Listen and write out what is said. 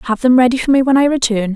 Have them ready for me when I return.